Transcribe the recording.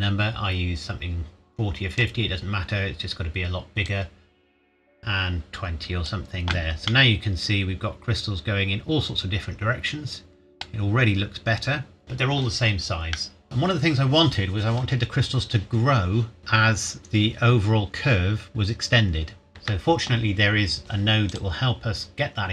number. I use something 40 or 50, it doesn't matter, it's just got to be a lot bigger, and 20 or something there. So now you can see we've got crystals going in all sorts of different directions. It already looks better, but they're all the same size. And one of the things I wanted was I wanted the crystals to grow as the overall curve was extended. So fortunately there is a node that will help us get that